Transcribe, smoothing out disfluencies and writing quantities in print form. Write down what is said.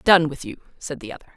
"Done with you," said the other.